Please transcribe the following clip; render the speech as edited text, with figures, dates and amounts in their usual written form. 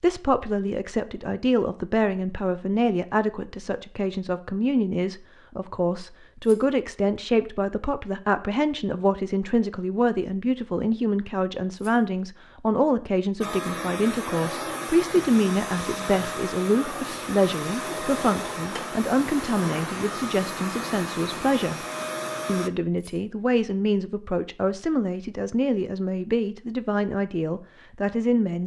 This popularly accepted ideal of the bearing and paraphernalia adequate to such occasions of communion is, of course, to a good extent shaped by the popular apprehension of what is intrinsically worthy and beautiful in human carriage and surroundings on all occasions of dignified intercourse. Priestly demeanour at its best is aloof, leisurely, perfunctory, and uncontaminated with suggestions of sensuous pleasure. In the divinity, the ways and means of approach are assimilated as nearly as may be to the divine ideal that is in men